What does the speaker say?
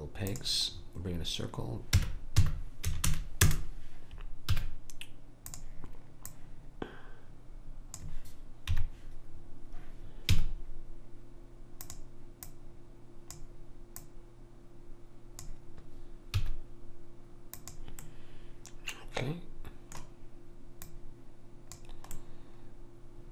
pegs, bring in a circle. Okay.